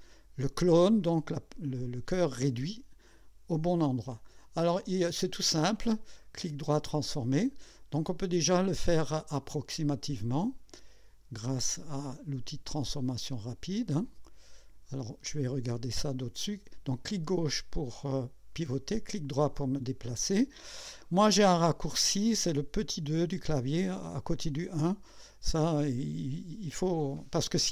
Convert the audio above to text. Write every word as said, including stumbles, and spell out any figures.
le clone, donc la, le, le cœur réduit au bon endroit. Alors c'est tout simple, clic droit transformer, donc on peut déjà le faire approximativement grâce à l'outil de transformation rapide. Alors je vais regarder ça d'au-dessus, donc clic gauche pour euh, pivoter, clic droit pour me déplacer. Moi j'ai un raccourci, c'est le petit deux du clavier à côté du un, ça il, il faut, parce que si